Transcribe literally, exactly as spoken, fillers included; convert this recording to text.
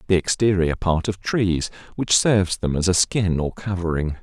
the exterior part of trees, which serves them as a skin or covering.